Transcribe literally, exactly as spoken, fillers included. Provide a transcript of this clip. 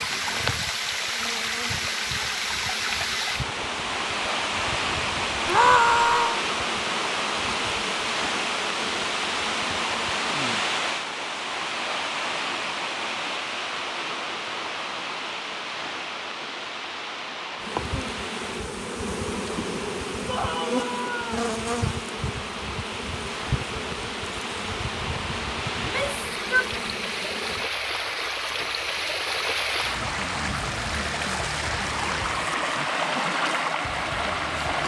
(no speech)